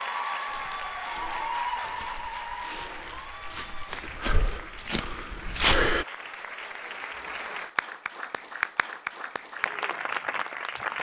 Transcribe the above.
(no speech)